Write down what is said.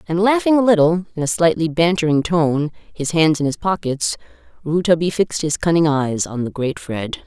And laughing a little, in a slightly bantering tone, his hands in his pockets, Rouletabille fixed his cunning eyes on the great Fred.